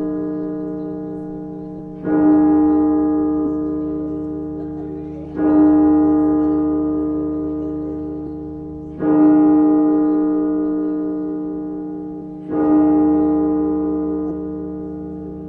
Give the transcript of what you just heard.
(no speech)